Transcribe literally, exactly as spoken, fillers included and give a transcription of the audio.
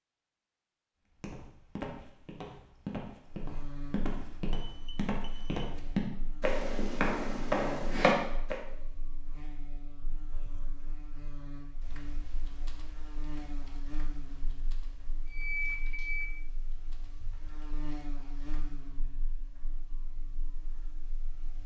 (no speech)